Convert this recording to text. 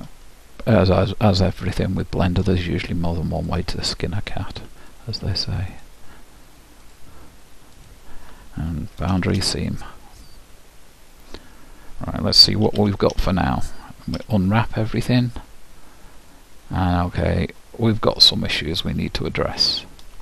as everything with Blender, there's usually more than one way to skin a cat, as they say. And boundary seam. Right, let's see what we've got for now. We unwrap everything, and okay, we've got some issues we need to address.